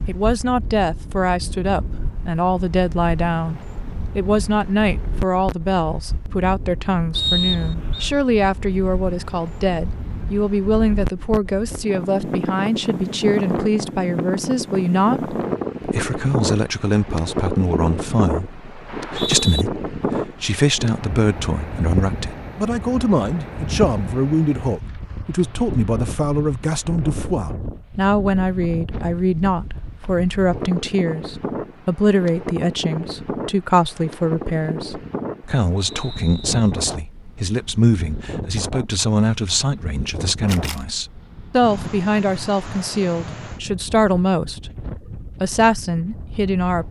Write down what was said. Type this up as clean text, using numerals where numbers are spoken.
It was not death, for I stood up, and all the dead lie down. It was not night, for all the bells put out their tongues for noon. Surely after you are what is called dead, you will be willing that the poor ghosts you have left behind should be cheered and pleased by your verses, will you not? If Raquel's electrical impulse pattern were on file... Just a minute. She fished out the bird toy and unwrapped it. But I call to mind a charm for a wounded hawk, which was taught me by the fowler of Gaston de Foix. Now when I read not, for interrupting tears. Obliterate the etchings, too costly for repairs. Cal was talking soundlessly, his lips moving as he spoke to someone out of sight range of the scanning device. Self behind our self concealed should startle most. Assassin hid in our